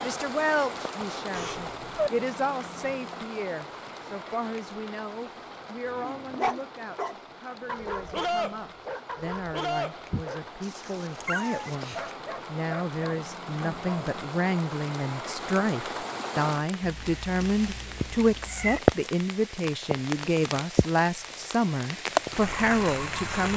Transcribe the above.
Mr. Welch, he shouted, it is all safe here. So far as we know, we are all on the lookout to cover you as you come up. Then our life was a peaceful and quiet one. Now there is nothing but wrangling and strife. I have determined to accept the invitation you gave us last summer for Harold to come